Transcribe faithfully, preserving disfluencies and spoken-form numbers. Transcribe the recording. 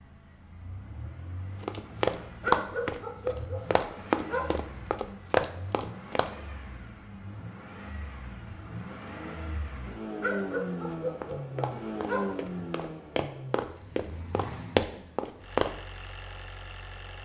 (no speech)